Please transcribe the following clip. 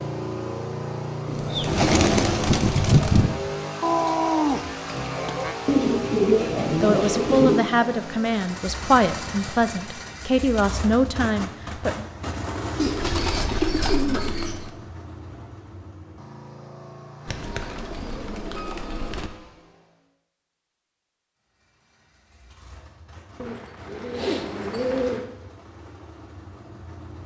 Though it was full of the habit of command, was quiet and pleasant, Katy lost no time but